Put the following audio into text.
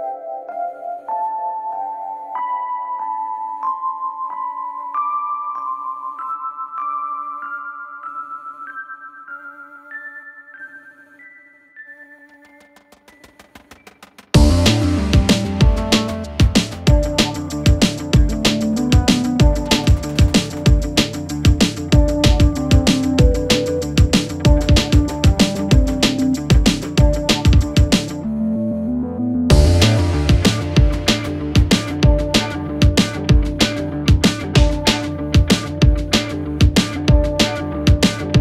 (no speech)